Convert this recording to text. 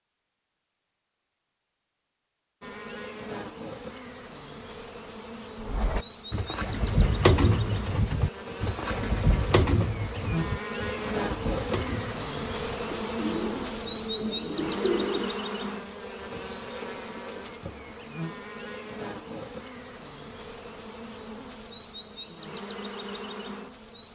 (no speech)